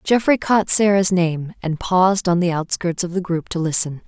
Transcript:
Jeffrey caught Sarah's name and paused on the outskirts of the group to listen.